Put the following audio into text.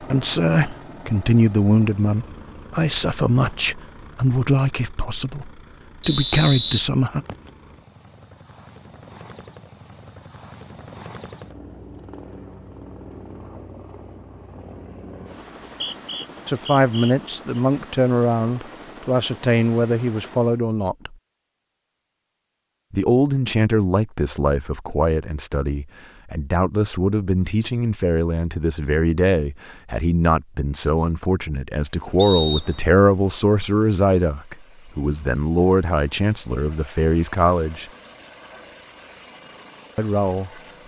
"And, sir," continued the wounded man, "I suffer much, and would like, if possible, to be carried to some hut." After 5 minutes, the monk turned around to ascertain whether he was followed or not. The old enchanter liked this life of quiet and study, and doubtless would have been teaching in Fairyland to this very day, had he not been so unfortunate as to quarrel with the terrible sorcerer Zidoc, who was then Lord High Chancellor of the Fairies' College. Raoul,